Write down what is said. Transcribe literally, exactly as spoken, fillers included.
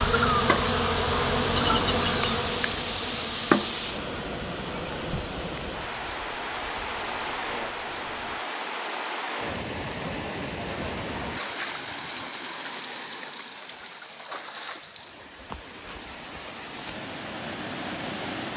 (no speech)